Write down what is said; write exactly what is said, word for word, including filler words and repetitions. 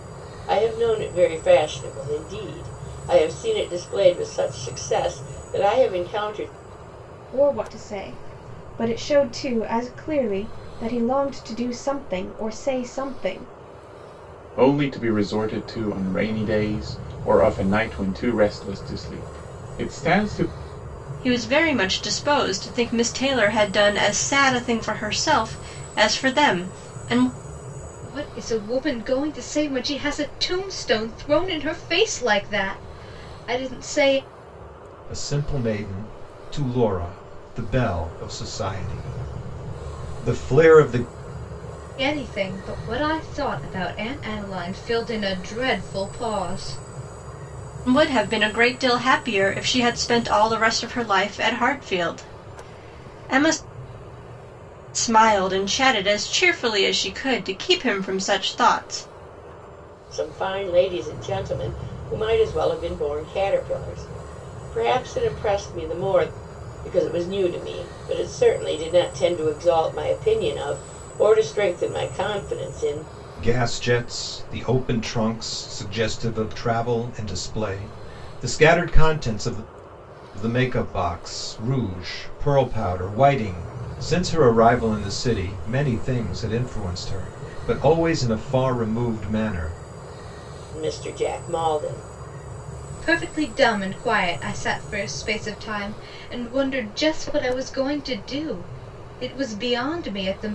I have known it very fashionable indeed. I have seen it displayed with such success that I have encountered, or what to say, but it showed too as clearly that he longed to do something or say something, only to be resorted to on rainy days or of a night when too restless to sleep. It stands to... He was very much disposed to think Miss Taylor had done as sad a thing for herself as for them, and what is a woman going to say when she has a tombstone thrown in her face like that? I didn't say... A simple maiden to Laura, the belle of society. The flare of the... anything but what I thought about Aunt Adeline filled in a dreadful pause. Would have been a great deal happier if she had spent all the rest of her life at Hartfield. Emma smiled and chatted as cheerfully as she could to keep him from such thoughts. Some fine ladies and gentlemen who might as well have been born caterpillars. Perhaps it impressed me the more because it was new to me, but it certainly did not tend to exalt my opinion of, or to strengthen my confidence in, gas jets, the open trunks suggestive of travel and display, the scattered contents of the makeup box, rouge, pearl powder, whiting. Since her arrival in the city, many things had influenced her, but always in a far-removed manner. Mister Jack Maldon. Perfectly dumb and quiet I sat for a space of time, and wondered just what I was going to do. It was beyond me at the